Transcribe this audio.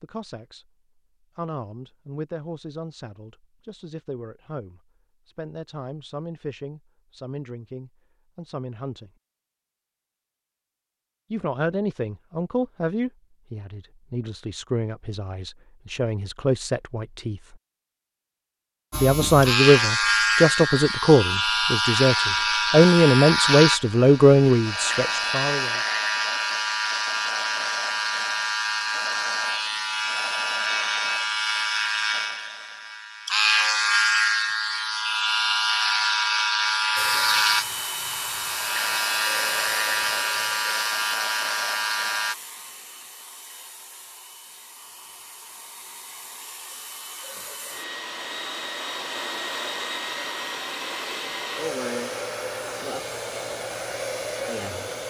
The Cossacks, unarmed and with their horses unsaddled, just as if they were at home, spent their time some in fishing, some in drinking, and some in hunting. "You've not heard anything, uncle, have you?" he added, needlessly screwing up his eyes and showing his close-set white teeth. The other side of the river, just opposite the cordon, was deserted. Only an immense waste of low-growing reeds stretched far away.